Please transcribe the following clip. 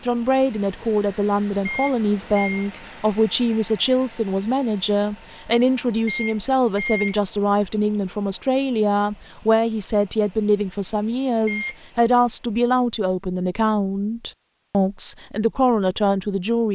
John Braden had called at the London and Colonies Bank, of which he, Mr. Chilstone, was manager, and introducing himself as having just arrived in England from Australia, where, he said, he had been living for some years, had asked to be allowed to open an account. And the coroner turned to the jury